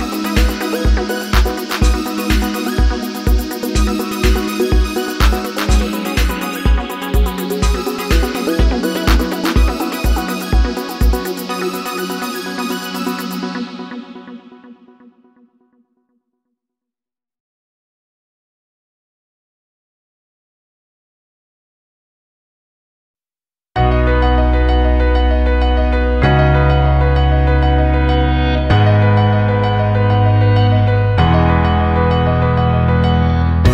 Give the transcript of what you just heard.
(no speech)